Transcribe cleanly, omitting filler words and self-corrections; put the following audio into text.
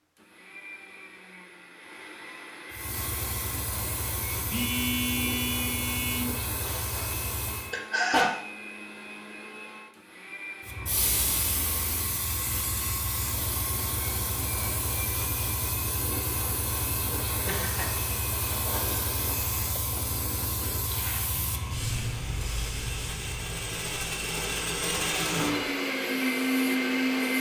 (no speech)